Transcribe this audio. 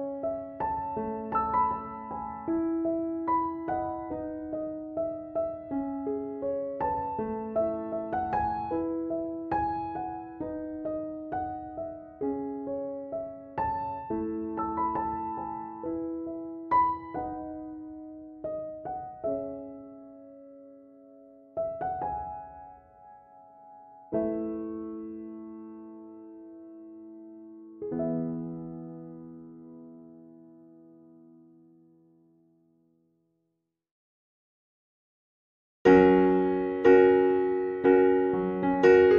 (no speech)